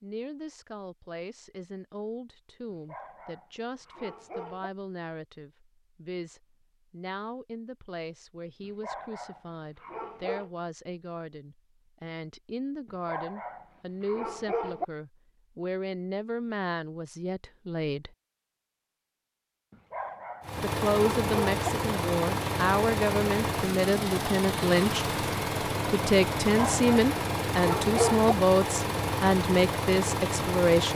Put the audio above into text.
Near the skull place is an old tomb that just fits the Bible narrative, viz., now in the place where he was crucified there was a garden, and in the garden a new sepulchre, wherein never man was yet laid. The close of the Mexican War, our government permitted Lieutenant Lynch to take 10 seamen and 2 small boats and make this exploration.